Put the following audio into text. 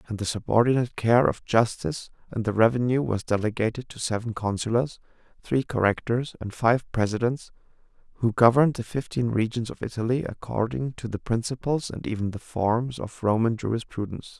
and the subordinate care of justice and the revenue was delegated to 7 consulars, 3 correctors, and 5 presidents, who governed the 15 regions of Italy according to the principles and even the forms of Roman jurisprudence.